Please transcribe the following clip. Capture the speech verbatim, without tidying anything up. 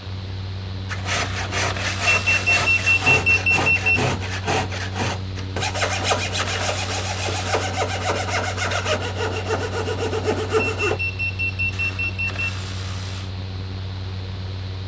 (no speech)